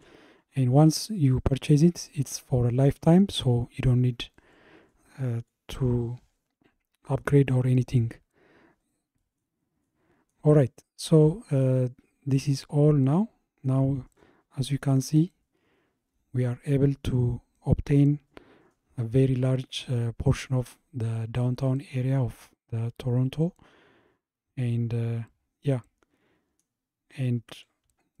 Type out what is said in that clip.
And once you purchase it, it's for a lifetime, so you don't need to upgrade or anything. All right, so this is all now. Now, as you can see, we are able to obtain a very large portion of the downtown area of the Toronto, and yeah, and